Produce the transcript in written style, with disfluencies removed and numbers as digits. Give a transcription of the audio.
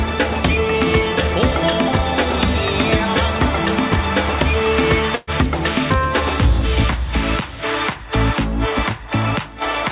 (no speech)